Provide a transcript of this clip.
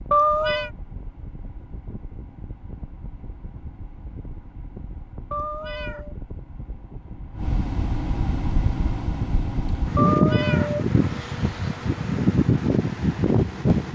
(no speech)